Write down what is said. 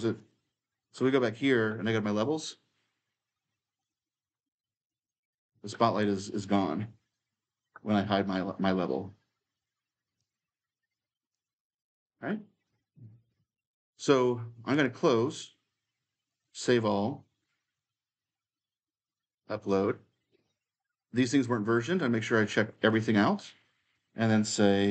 it? So we go back here, and I got my levels. The spotlight is gone when I hide my level. All right? So I'm going to close, save all, upload. These things weren't versioned. I make sure I check everything out, and then say